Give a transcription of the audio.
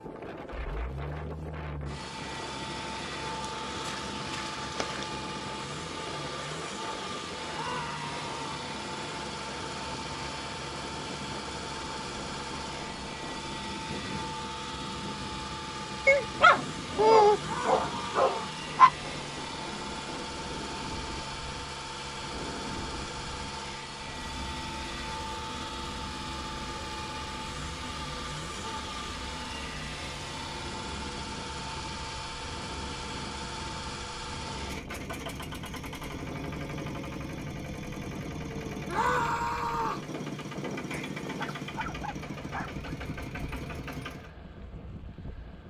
(no speech)